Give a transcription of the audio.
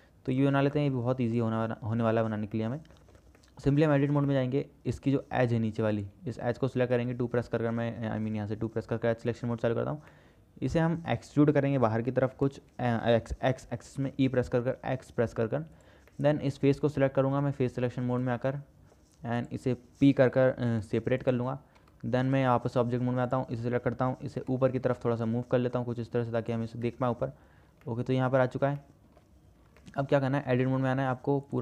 तो ये बना लेते हैं, ये बहुत ईजी होने वाला बनाने के लिए हमें। सिंपली हम एडिट मोड में जाएंगे, इसकी जो एज है नीचे वाली, इस एज को सिलेक्ट करेंगे, 2 प्रेस कर मैं यहाँ से 2 प्रेस करके एज सिलेक्शन मोड चालू करता हूँ। इसे हम एक्सट्रूड करेंगे बाहर की तरफ कुछ एक्स एक्सिस में, ई प्रेस कर एक्स प्रेस कर देन इस फेस को सिलेक्ट करूँगा मैं फेस सिलेक्शन मोड में आकर, एंड इसे पी कर सेपरेट कर लूँगा। देन मैं वापस ऑब्जेक्ट मोड में आता हूँ, इसे सिलेक्ट करता हूँ, इसे ऊपर की तरफ थोड़ा सा मूव कर लेता हूँ कुछ इस तरह से, ताकि हम इसे देख पाएँ ऊपर। ओके, तो यहाँ पर आ चुका है। अब क्या करना है, एडिट मोड में आना है आपको, पूरा